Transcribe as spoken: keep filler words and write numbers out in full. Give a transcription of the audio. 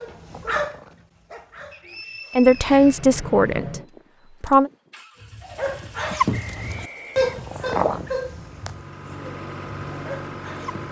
and their tones discordant. Prom-